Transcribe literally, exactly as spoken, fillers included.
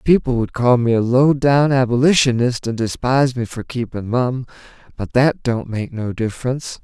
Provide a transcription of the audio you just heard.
People would call me a low-down abolitionist and despise me for keeping mum, but that don't make no difference.